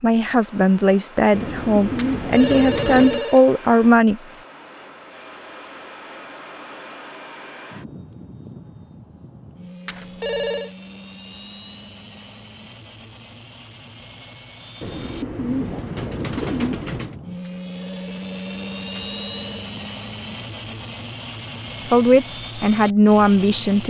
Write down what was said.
My husband lays dead at home, and he has spent all our money. And had no ambition to